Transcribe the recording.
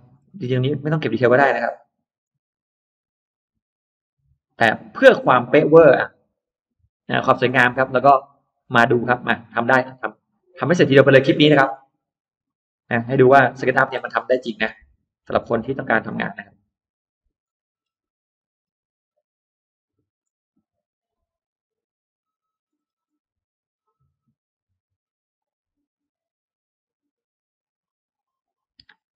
จริงๆนี้ไม่ต้องเก็บดีเทลก็ได้นะครับแต่เพื่อความเป๊ะเวอร์ความสวยงามครับแล้วก็มาดูครับมาทำได้ทำให้เสร็จทีเดียวไปเลยคลิปนี้นะครับให้ดูว่าสเก็ตอัพเนี่ยมันทำได้จริงนะสำหรับคนที่ต้องการทำงานนะครับ